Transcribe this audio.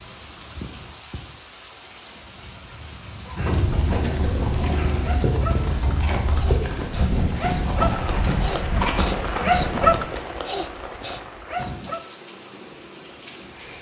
(no speech)